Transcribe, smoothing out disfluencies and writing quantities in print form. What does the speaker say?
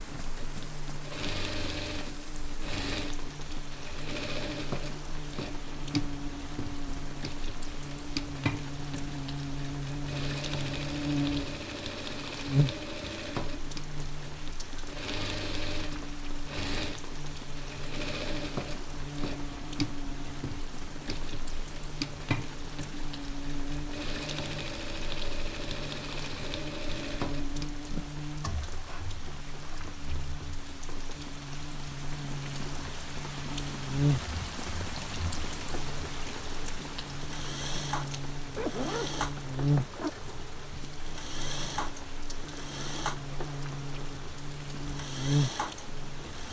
(no speech)